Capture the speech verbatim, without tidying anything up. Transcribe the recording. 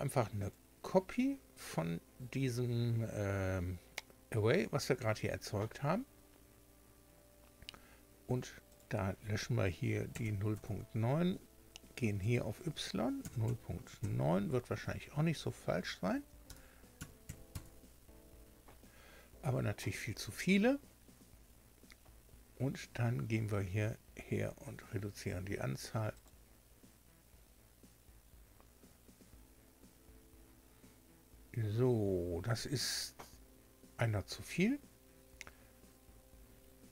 einfach eine Copy von diesem äh, Array, was wir gerade hier erzeugt haben. Und da löschen wir hier die null Punkt neun, gehen hier auf Y. null Punkt neun wird wahrscheinlich auch nicht so falsch sein. Aber natürlich viel zu viele. Und dann gehen wir hier her und reduzieren die Anzahl. So, das ist einer zu viel.